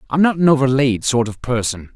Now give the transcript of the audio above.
I'm not an overlaid sort of person.